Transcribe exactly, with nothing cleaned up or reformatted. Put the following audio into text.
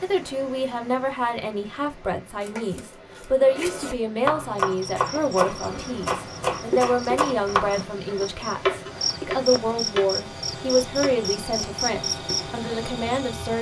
Hitherto we have never had any half-bred Siamese, but there used to be a male Siamese at Herworth on Tees, and there were many young bred from English cats. At the World War, he was hurriedly sent to France, under the command of Sir